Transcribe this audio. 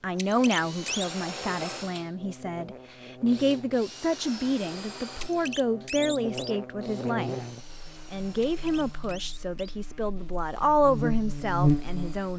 "I know now who killed my fattest lamb," he said, and he gave the goat such a beating that the poor goat barely escaped with his life, and gave him a push so that he spilled the blood all over himself and his own